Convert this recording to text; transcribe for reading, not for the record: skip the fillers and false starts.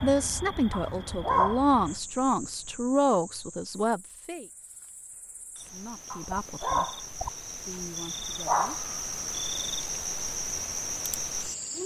The snapping turtle took long, strong strokes with his webbed feet. Could not keep up with him. Do you want to get out?